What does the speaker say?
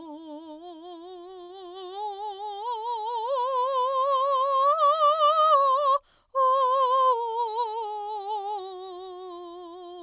(no speech)